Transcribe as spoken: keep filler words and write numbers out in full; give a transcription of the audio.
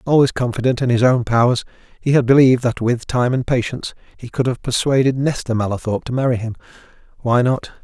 Always confident in his own powers, he had believed that with time and patience he could have persuaded Nesta Mallathorpe to marry him. Why not?